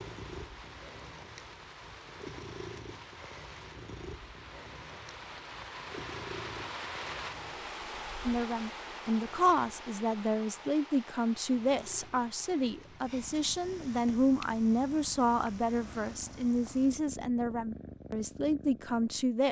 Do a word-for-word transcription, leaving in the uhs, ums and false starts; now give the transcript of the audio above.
And the, rem- and the cause is that there is lately come to this, our city, a physician than whom I never saw a better versed in diseases and their remedies. There is lately come to this.